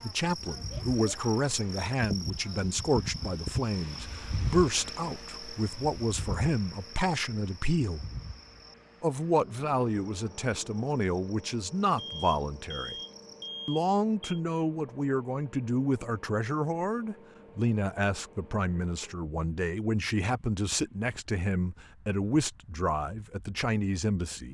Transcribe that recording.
The chaplain, who was caressing the hand which had been scorched by the flames, burst out with what was for him a passionate appeal. Of what value is a testimonial which is not voluntary? Long to know what we are going to do with our treasure hoard? Lena asked the Prime Minister one day when she happened to sit next to him at a whist drive at the Chinese embassy.